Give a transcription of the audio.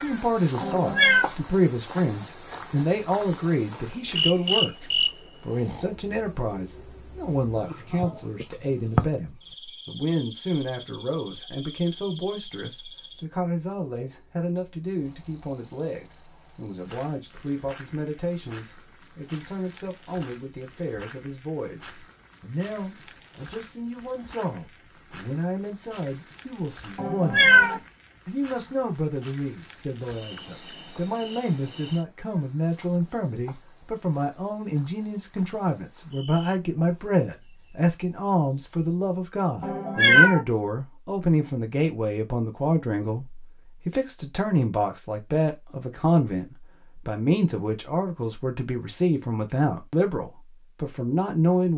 He imparted his thoughts to 3 of his friends, and they all agreed that he should go to work, for in such an enterprise no one lacks counselors to aid and abet him. The wind soon after rose and became so boisterous that Carrizales had enough to do to keep on his legs, and was obliged to leave off his meditations and concern himself only with the affairs of his voyage. "And now I'll just sing you one song, and when I am inside you will see wonders." "And you must know, Brother Luis," said Loaysa, "that my lameness does not come of natural infirmity, but from my own ingenious contrivance, whereby I get my bread, asking alms for the love of God." In the inner door, opening from the gateway upon the quadrangle, he fixed a turning box like that of a convent, by means of which articles were to be received from without, liberal, but from not knowing